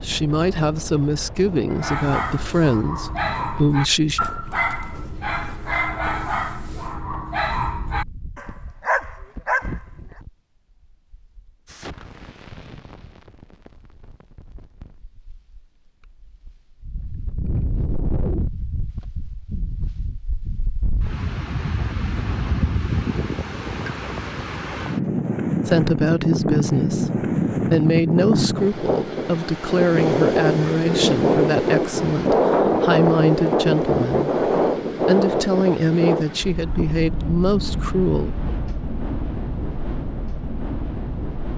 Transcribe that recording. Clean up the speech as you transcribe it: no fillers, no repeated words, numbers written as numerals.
She might have some misgivings about the friends whom she sent about his business, and made no scruple of declaring her admiration for that excellent, high-minded gentleman, and of telling Emmy that she had behaved most cruel